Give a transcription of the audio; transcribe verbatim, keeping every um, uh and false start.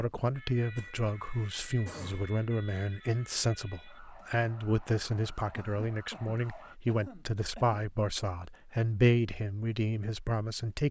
a quantity of a drug whose fumes would render a man insensible, and with this in his pocket early next morning he went to the spy Barsad, and bade him redeem his promise and take